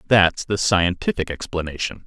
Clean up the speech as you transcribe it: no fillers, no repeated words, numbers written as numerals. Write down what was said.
That's the scientific explanation.